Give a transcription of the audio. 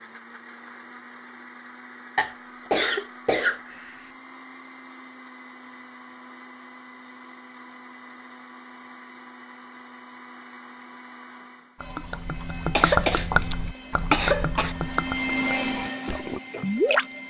(no speech)